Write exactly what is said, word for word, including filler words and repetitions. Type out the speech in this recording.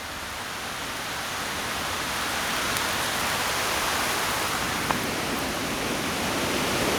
(no speech)